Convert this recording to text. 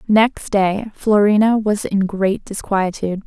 Next day, Florina was in great disquietude.